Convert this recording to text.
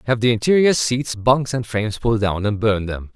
Have the interior seats, bunks and frames pulled down and burn them.